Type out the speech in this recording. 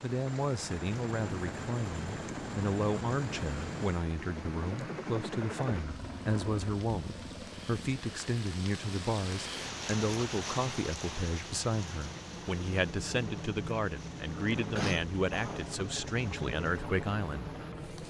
Madame was sitting, or rather reclining, in a low armchair when I entered the room, close to the fire, as was her wont, her feet extended near to the bars, and a little coffee equipage beside her. When he had descended to the garden and greeted the man who had acted so strangely on Earthquake Island,